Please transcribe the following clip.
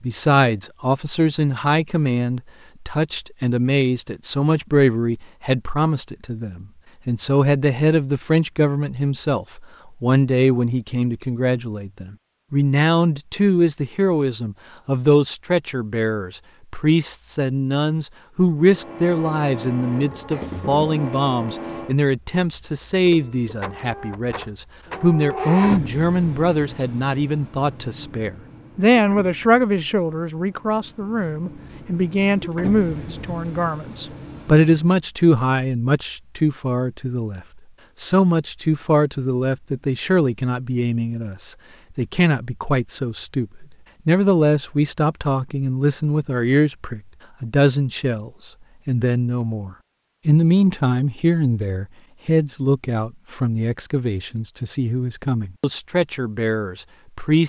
Besides, officers in high command, touched and amazed at so much bravery, had promised it to them, and so had the head of the French government himself, one day when he came to congratulate them. Renowned, too, is the heroism of those stretcher bearers, priests and nuns, who risked their lives in the midst of falling bombs in their attempts to save these unhappy wretches, whom their own German brothers had not even thought to spare. Then, with a shrug of his shoulders, recrossed the room and began to remove his torn garments. But it is much too high and much too far to the left. So much too far to the left that they surely cannot be aiming at us. They cannot be quite so stupid. Nevertheless, we stop talking and listen with our ears pricked. A dozen shells, and then no more. In the meantime, here and there, heads look out from the excavations to see who is coming. Those stretcher bearers, priests,